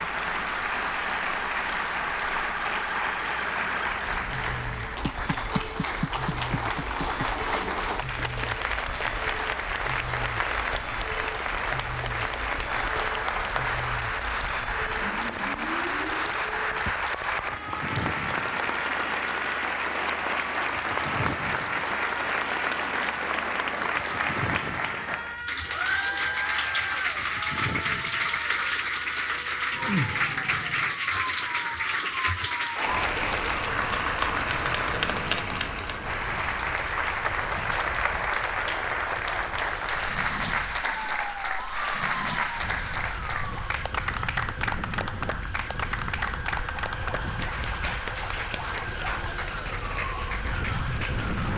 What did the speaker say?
(no speech)